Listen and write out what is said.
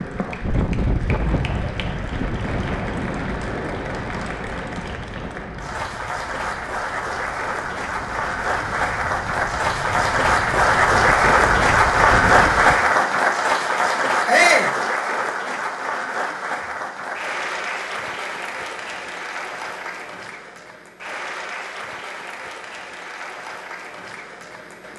(no speech)